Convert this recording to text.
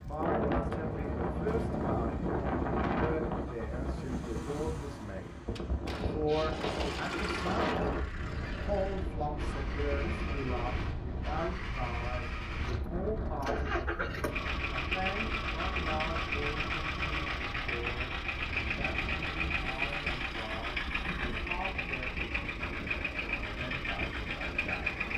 By must have been the first time heard there since the world was made. For at the sound, whole flocks of birds flew up without cries, with all parts of the land one large bird that